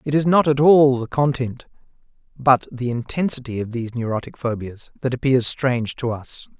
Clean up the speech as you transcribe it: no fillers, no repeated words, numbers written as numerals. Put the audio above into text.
It is not at all the content, but the intensity of these neurotic phobias that appears strange to us.